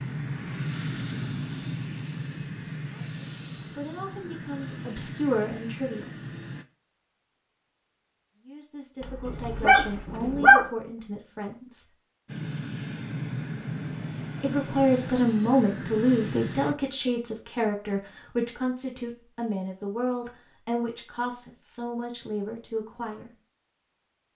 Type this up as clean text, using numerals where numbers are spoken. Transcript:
But it often becomes obscure and trivial. Use this difficult digression only before intimate friends. It requires but a moment to lose those delicate shades of character which constitute a man of the world and which cost us so much labor to acquire.